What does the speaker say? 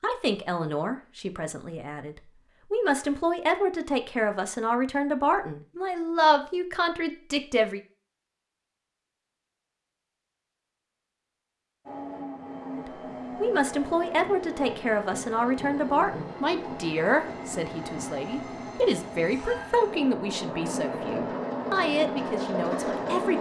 I think, Eleanor, she presently added, we must employ Edward to take care of us in our return to Barton. My love, you contradict every... We must employ Edward to take care of us in our return to Barton. My dear, said he to his lady, it is very provoking that we should be so few. Buy it because you know it's what every